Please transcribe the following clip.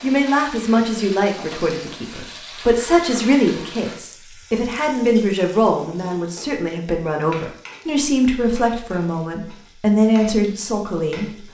"You may laugh as much as you like," retorted the keeper, "but such is really the case. If it hadn't been for Gevrol, the man would certainly have been run over." Wagner seemed to reflect for a moment, and then answered sulkily.